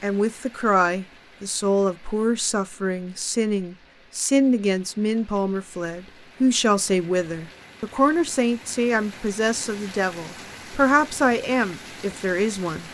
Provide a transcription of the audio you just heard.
And with the cry, the soul of poor suffering, sinned against Min Palmer fled. Who shall say whither? The corner saints say I'm possessed of the devil. Perhaps I am, if there is one.